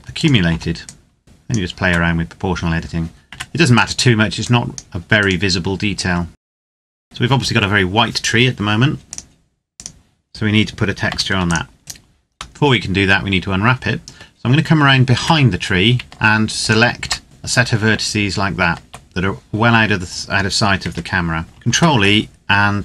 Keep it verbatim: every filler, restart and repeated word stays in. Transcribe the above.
accumulated. Then you just play around with proportional editing. It doesn't matter too much, it's not a very visible detail. So we've obviously got a very white tree at the moment, so we need to put a texture on that. Before we can do that, we need to unwrap it. So I'm going to come around behind the tree and select a set of vertices like that, that are well out of, the, out of sight of the camera. Control E and